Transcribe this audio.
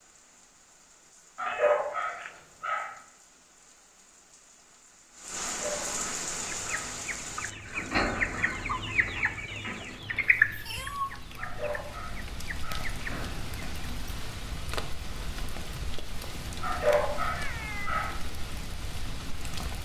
(no speech)